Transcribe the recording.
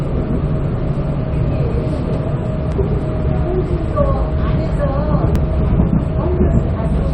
(no speech)